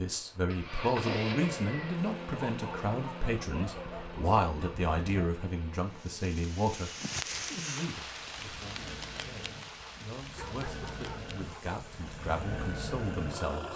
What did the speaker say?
This very plausible reasoning did not prevent a crowd of patrons, wild at the idea of having drunk the saline water, those worst afflicted with gout and gravel consoled themselves